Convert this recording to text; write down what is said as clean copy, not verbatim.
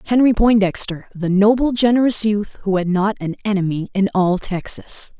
Henry Poindexter, the noble, generous youth who had not an enemy in all Texas.